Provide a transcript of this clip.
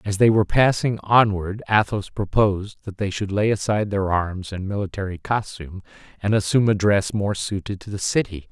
As they were passing onward, Athos proposed that they should lay aside their arms and military costume and assume a dress more suited to the city.